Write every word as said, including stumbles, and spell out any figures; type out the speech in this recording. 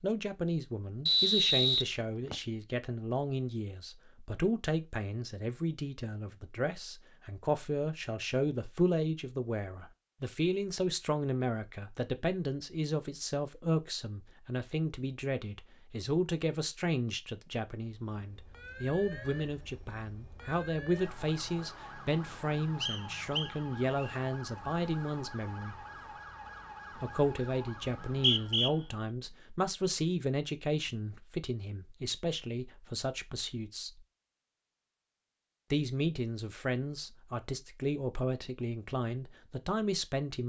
No Japanese woman is ashamed to show that she is getting along in years, but all take pains that every detail of the dress and coiffure shall show the full age of the wearer. The feeling so strong in America that dependence is of itself irksome and a thing to be dreaded is altogether strange to the Japanese mind. The old women of Japan, how their withered faces, bent frames, and shrunken yellow hands abide in one's memory. A cultivated Japanese of the old times must receive an education fitting him, especially for such pursuits. These meetings of friends, artistically or poetically inclined, the time is spent in